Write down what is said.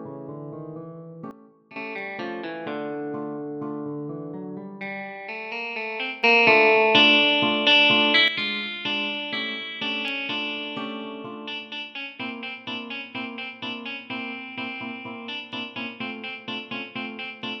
(no speech)